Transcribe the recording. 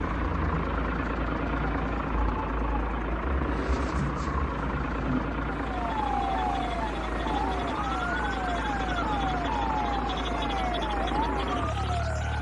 (no speech)